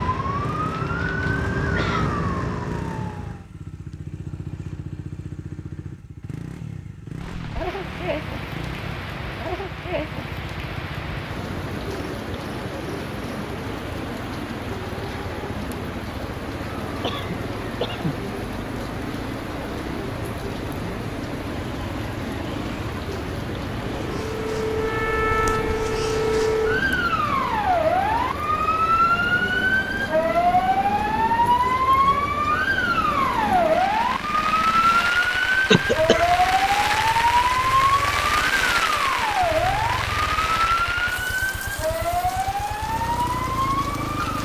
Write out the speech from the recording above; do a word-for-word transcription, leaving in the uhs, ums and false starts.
(no speech)